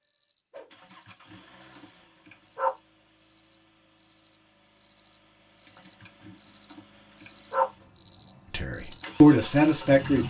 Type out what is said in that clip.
Scored a satisfactory